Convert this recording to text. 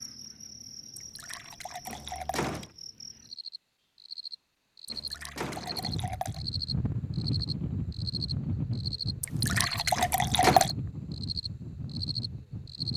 (no speech)